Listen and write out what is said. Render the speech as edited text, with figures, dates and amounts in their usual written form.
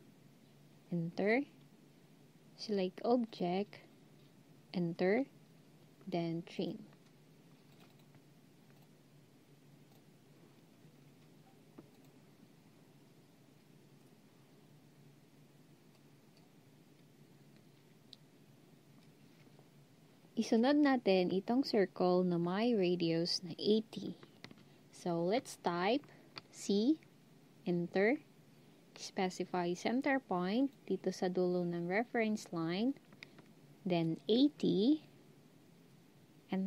enter, select object, enter, then trim. Isunod natin itong circle na may radius na 80. So, let's type C, enter, specify center point dito sa dulo ng reference line, then 80,